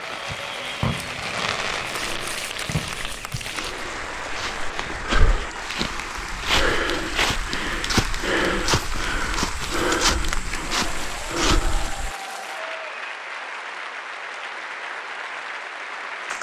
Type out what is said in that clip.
(no speech)